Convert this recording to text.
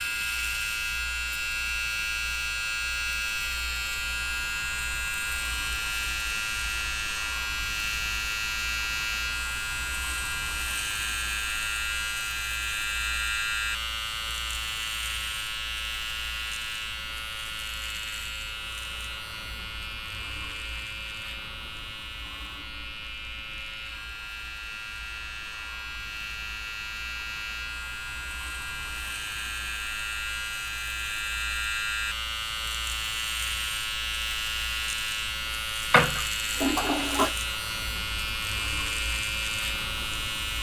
(no speech)